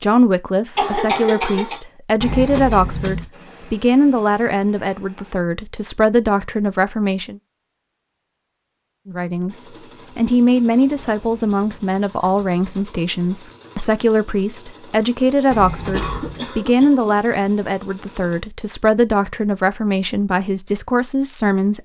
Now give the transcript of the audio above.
John Wycliffe, a secular priest, educated at Oxford, began in the latter end of Edward III to spread the doctrine of Reformation writings, and he made many disciples amongst men of all ranks and stations. A secular priest, educated at Oxford, began in the latter end of Edward III to spread the doctrine of Reformation by his discourses, sermons,